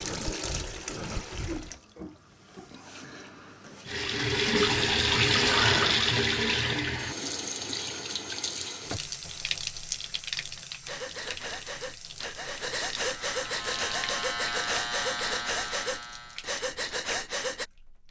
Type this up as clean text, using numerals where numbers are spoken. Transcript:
(no speech)